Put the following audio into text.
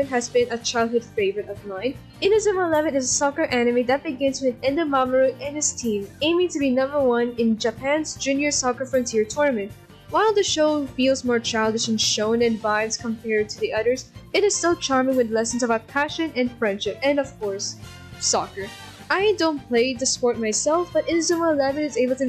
has been a childhood favorite of mine. Inazuma 11 is a soccer anime that begins with Endo Mamoru and his team aiming to be #1 in Japan's Junior Soccer Frontier tournament. While the show feels more childish and shonen vibes compared to the others, it is still charming with lessons about passion and friendship, and of course, soccer. I don't play the sport myself, but Inazuma 11 is able to